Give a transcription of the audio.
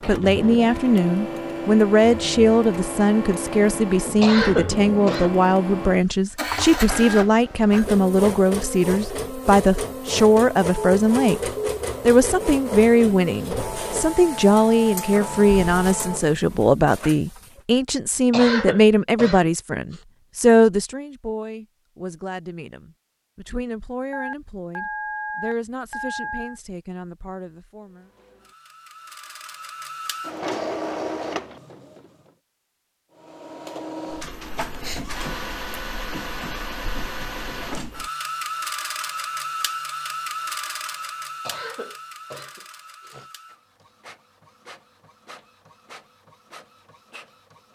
But late in the afternoon, when the red shield of the sun could scarcely be seen through the tangle of the wildwood branches, she perceived a light coming from a little grove of cedars by the shore of a frozen lake. There was something very winning, something jolly and carefree and honest and sociable about the ancient seaman that made him everybody's friend. So the strange boy was glad to meet him. Between employer and employed, there is not sufficient pains taken on the part of the former.